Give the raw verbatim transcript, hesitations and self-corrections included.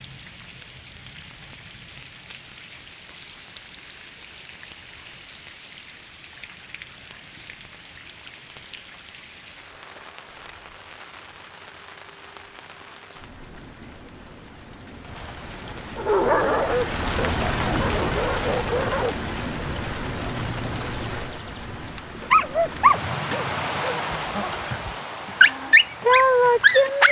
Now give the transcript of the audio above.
Kalau